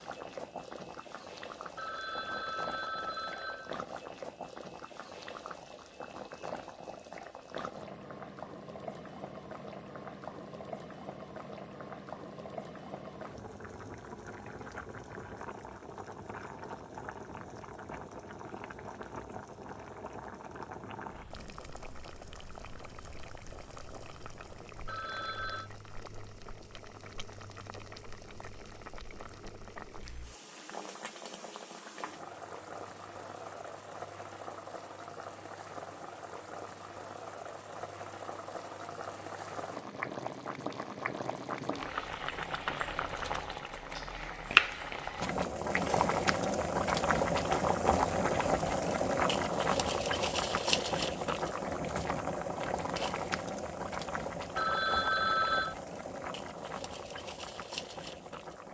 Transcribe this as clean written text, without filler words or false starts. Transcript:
(no speech)